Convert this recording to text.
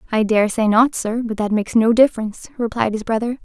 "I dare say not, sir, but that makes no difference," replied his brother.